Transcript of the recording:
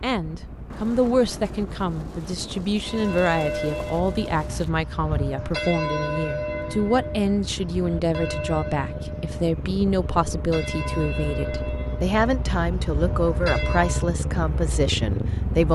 And, come the worst that can come, the distribution and variety of all the acts of my comedy I performed in a year. To what end should you endeavor to draw back, if there be no possibility to evade it? They haven't time to look over a priceless composition. They've